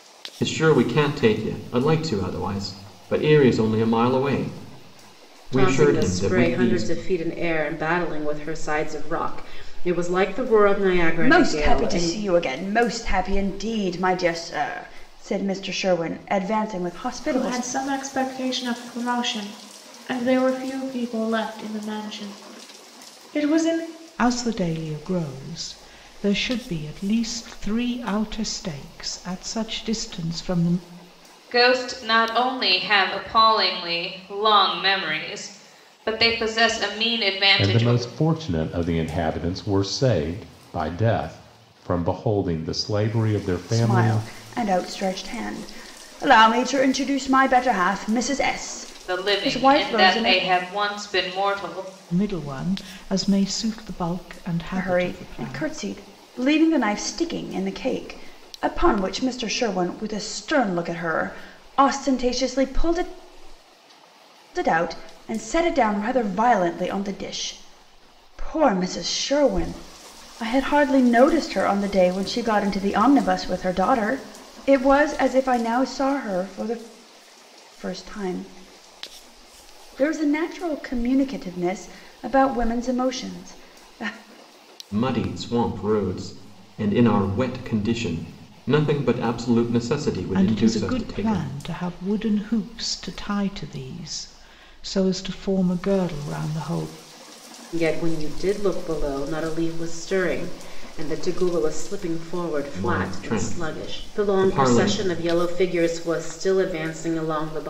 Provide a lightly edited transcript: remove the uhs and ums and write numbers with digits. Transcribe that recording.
It's sure we can't take you. I'd like to otherwise, but Erie's only a mile away. We assured him that spray hundreds of feet in air and battling with her sides of rock. It was like the roar of Niagara. Most happy to see you again. Most happy indeed, my dear sir, said Mr. Sherwin, advancing with hospitable. Who had some expectation of promotion, and there were few people left in the mansion. It was in... As the dahlia grows, there should be at least 3 outer stakes at such distance from them. Ghosts not only have appallingly long memories, but they possess a mean advantage. And the most fortunate of the inhabitants were saved, by death, from beholding the slavery of their family. Smile and outstretched hand. Allow me to introduce my better half, Mrs. S. The living, in that they have once been mortal. Middle one, as may suit the bulk and habit of the plan. And curtsied, leaving the knife sticking in the cake, upon which Mr. Sherwin, with a stern look at her, ostentatiously pulled it out and set it down rather violently on the dish. Poor Mrs. Sherwin! I had hardly noticed her on the day when she got into the omnibus with her daughter. It was as if I now saw her for the first time. There is a natural communicativeness about women's emotions. Muddy swamp roads, and in our wet condition, nothing but absolute necessity would induce us to take them. And it is a good plan to have wooden hoops to tie to these, so as to form a girdle round the whole. Yet when you did look below, not a leaf was stirring, and the Tugela was slipping forward flat and sluggish. The long procession of yellow figures was still advancing along the